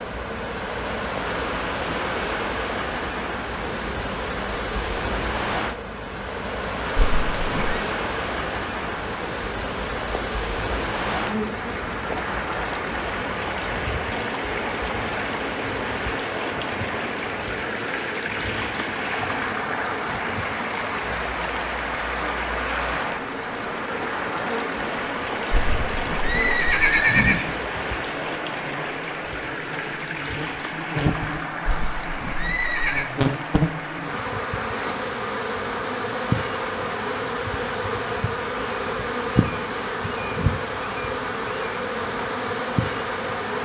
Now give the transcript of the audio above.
(no speech)